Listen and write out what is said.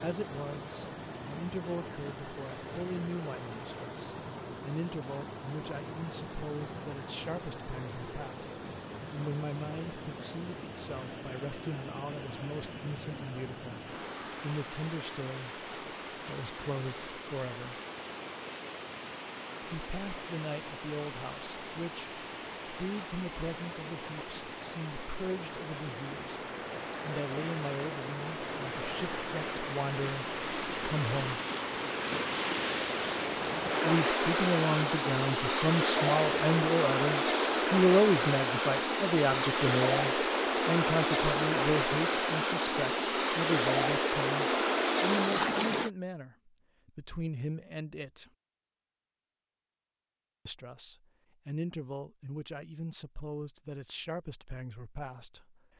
As it was, an interval occurred before I fully knew my own distress, an interval in which I even supposed that its sharpest pang had passed, and when my mind could soothe itself by resting on all that was most innocent and beautiful, in the tender story that was closed forever. We passed the night at the old house, which, freed from the presence of the heaps, seemed purged of a disease, and I lay in my old room like a shipwrecked wanderer come home. Always creeping along the ground to some small end or other, he will always magnify every object in the air, and consequently will hate and suspect everybody that comes, in the most innocent manner, between him and it. Distress, an interval in which I even supposed that its sharpest pangs were past,